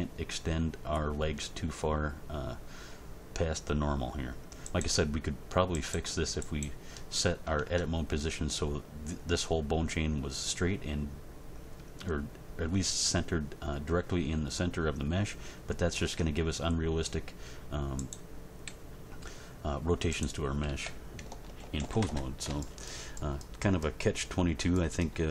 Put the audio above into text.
extend our legs too far past the normal here. Like I said, we could probably fix this if we set our edit mode position so this whole bone chain was straight and or at least centered directly in the center of the mesh, but that's just going to give us unrealistic rotations to our mesh in pose mode. So kind of a catch-22, I think.